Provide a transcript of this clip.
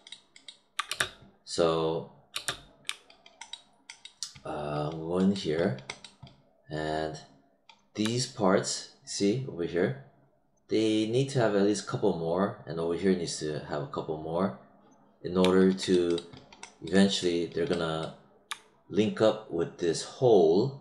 So go in here, and these parts, see over here, they need to have at least a couple more, and over here needs to have a couple more in order to eventually they're gonna link up with this hole